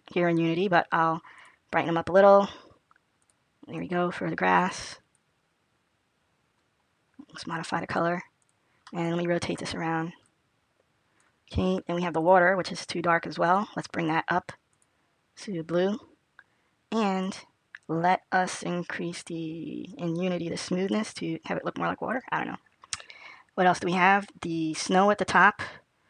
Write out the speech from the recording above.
here in Unity, but I'll brighten them up a little. There we go for the grass. Let's modify the color. And let me rotate this around. Okay, then we have the water, which is too dark as well. Let's bring that up to blue. And let us increase in Unity the smoothness to have it look more like water. I don't know. What else do we have? The snow at the top.